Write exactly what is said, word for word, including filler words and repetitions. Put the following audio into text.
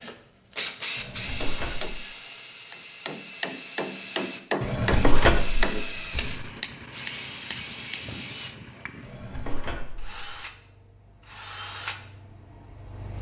(no speech)